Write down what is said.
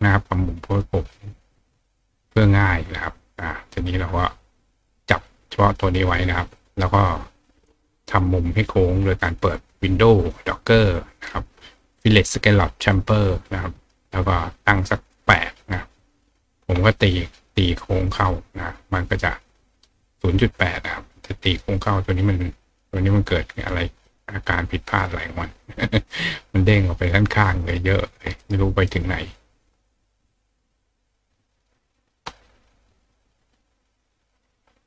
นะครับผมโพสต์ผมเพื่อง่ายนะครับทีนี้เราก็จับเฉพาะตัวนี้ไว้นะครับแล้วก็ทำมุมให้โค้งโดยการเปิด Windows Docker นะครับ Village Scallop Chamber นะครับแล้วก็ตั้งสัก8นะผมก็ตีโค้งเข้านะมันก็จะ 0.8 นะครับจะตีโค้งเข้าตัวนี้มันเกิดอะไรอาการผิดพลาดอะไรของมันมันเด้งออกไปด้านข้างเลยเยอะเลยไม่รู้ไปถึงไหน